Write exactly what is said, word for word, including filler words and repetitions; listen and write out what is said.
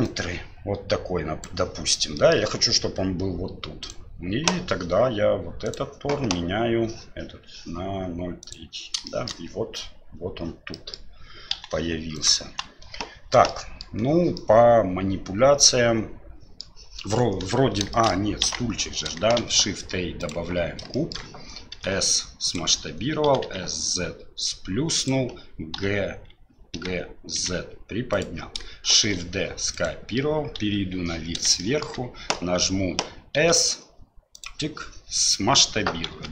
Вот такой, допустим, да, я хочу, чтобы он был вот тут. И тогда я вот этот тор меняю этот на ноль целых три, да, и вот, вот он тут появился. Так, ну, по манипуляциям, вроде, а, нет, стульчик же, да, Shift-A добавляем куб, S смасштабировал, эс зет сплюснул, G, G, Z приподнял, Shift-D скопировал, перейду на вид сверху, нажму S, тик, смасштабирую.